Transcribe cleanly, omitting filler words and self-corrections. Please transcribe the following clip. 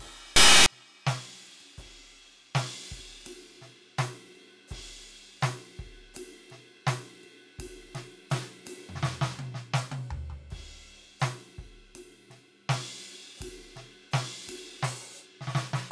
(no speech)